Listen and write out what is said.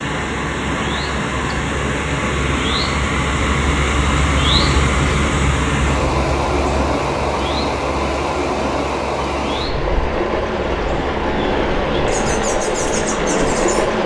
(no speech)